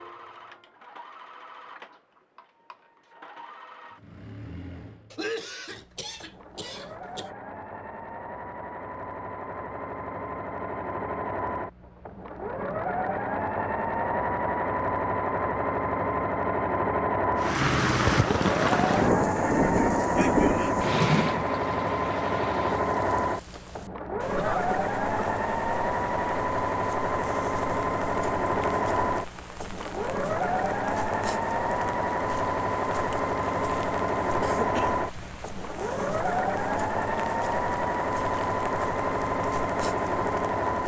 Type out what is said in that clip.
(no speech)